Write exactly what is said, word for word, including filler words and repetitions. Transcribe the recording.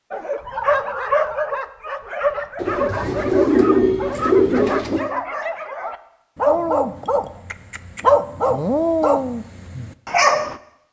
Oh.